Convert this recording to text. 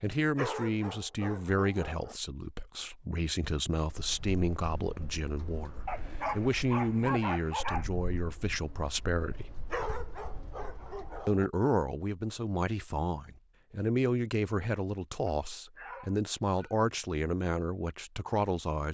"And here, Mr. Eames, is to your very good health," said Lupex, raising to his mouth a steaming goblet of gin and water, "and wishing you many years to enjoy your official prosperity." "Earl, we have been so mighty fine." And Amelia gave her head a little toss, and then smiled archly in a manner which, to Cradell's eyes,